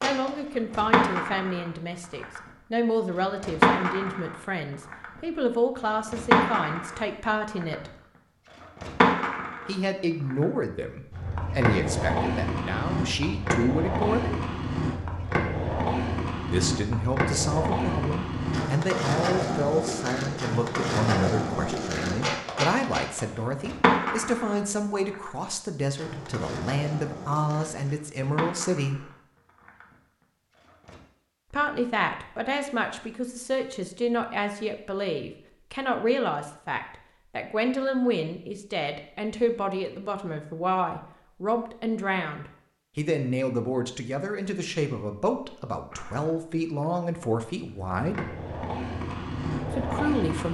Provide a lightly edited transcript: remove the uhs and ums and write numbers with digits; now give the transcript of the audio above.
No longer confined to the family and domestics, no more the relatives and intimate friends, people of all classes and kinds take part in it. He had ignored them, and he expected that now she too would ignore them. This didn't help to solve the problem, and they all fell silent and looked at one another questioningly. "What I'd like," said Dorothy, "is to find some way to cross the desert to the land of Oz and its Emerald City." Partly that, but as much because the searchers do not as yet believe, cannot realise the fact, that Gwendolyn Wynne is dead and her body at the bottom of the Wye, robbed and drowned. He then nailed the boards together into the shape of a boat about 12 feet long and 4 feet wide. But cruelly from